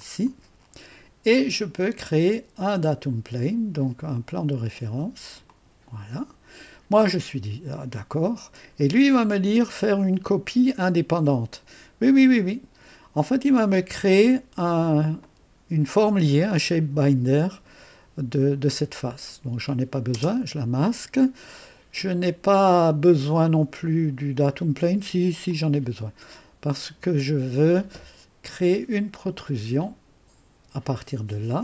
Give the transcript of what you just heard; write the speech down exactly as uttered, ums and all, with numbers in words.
ici. Et je peux créer un datum plane, donc un plan de référence. Voilà. Moi, je suis dit, ah, d'accord. Et lui, il va me dire faire une copie indépendante. Oui, oui, oui, oui. En fait, il va me créer un, une forme liée, un shape binder de, de cette face. Donc, j'en ai pas besoin, je la masque. Je n'ai pas besoin non plus du datum plane, si, si j'en ai besoin. Parce que je veux créer une protrusion à partir de là.